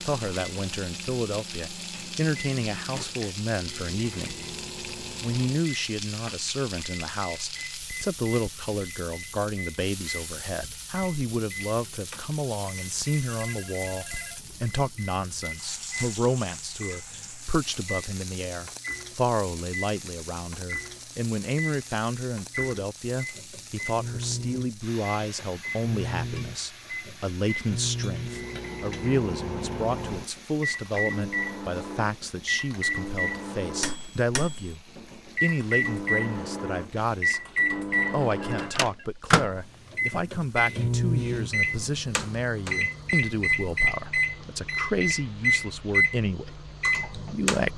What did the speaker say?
Tell her that winter in Philadelphia, entertaining a house full of men for an evening, when he knew she had not a servant in the house, except the little colored girl guarding the babies overhead. How he would have loved to have come along and seen her on the wall and talked nonsense or romance to her, perched above him in the air. Faro lay lightly around her, and when Amory found her in Philadelphia, he thought her steely blue eyes held only happiness, a latent strength, a realism that's brought to its fullest development by the facts that she was compelled to face. And I love you. Any latent grayness that I've got is... Oh, I can't talk, but Clara, if I come back in 2 years in a position to marry you, nothing to do with willpower. That's a crazy, useless word anyway. You act